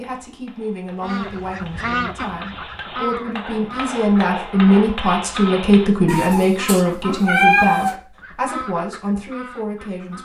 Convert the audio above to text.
They had to keep moving along with the wagons all the time, or it would have been easy enough in many parts to locate the kudu and make sure of getting a good bag. As it was, on 3 or 4 occasions